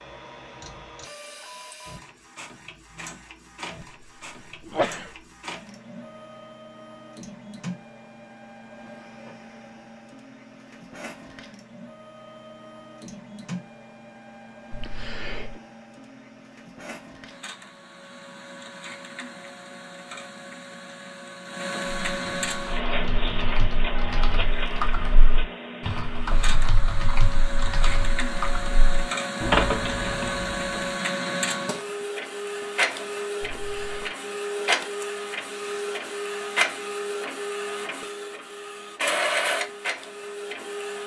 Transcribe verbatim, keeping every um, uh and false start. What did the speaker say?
(no speech)